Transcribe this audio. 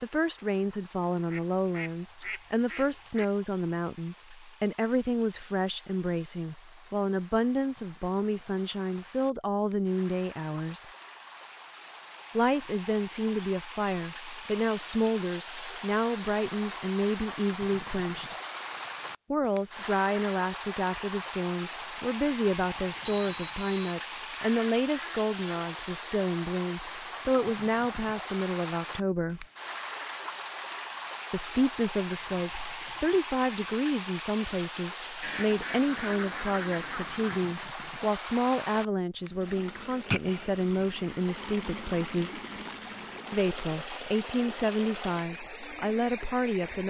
The first rains had fallen on the lowlands, and the first snows on the mountains, and everything was fresh and bracing, while an abundance of balmy sunshine filled all the noonday hours. Life is then seen to be a fire that now smolders, now brightens, and may be easily quenched. Squirrels, dry and elastic after the storms, were busy about their stores of pine nuts, and the latest goldenrods were still in bloom, though it was now past the middle of October. The steepness of the slope, 35 degrees in some places, made any kind of progress fatiguing, while small avalanches were being constantly set in motion in the steepest places. In April 1875, I led a party up the